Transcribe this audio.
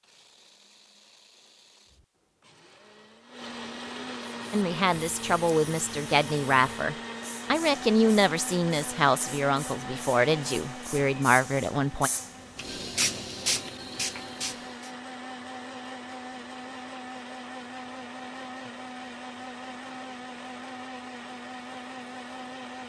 And we had this trouble with Mr. Gedney Raffer. "I reckon you never seen this house of your uncle's before, did you?" queried Margaret at one point.